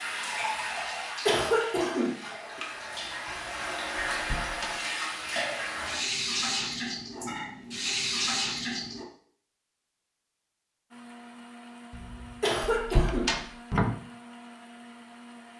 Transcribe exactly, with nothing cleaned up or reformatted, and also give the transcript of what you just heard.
(no speech)